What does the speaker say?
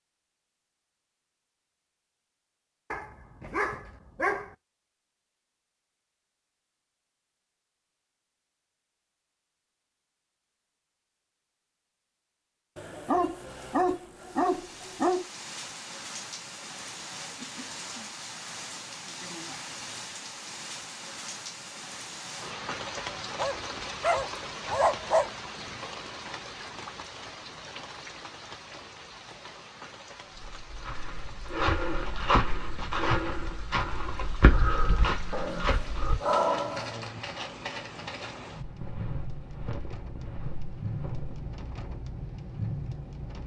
(no speech)